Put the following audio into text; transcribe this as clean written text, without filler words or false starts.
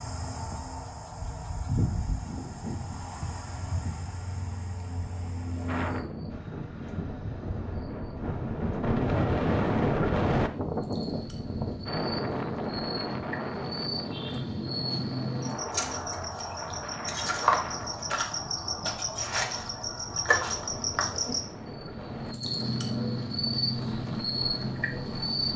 (no speech)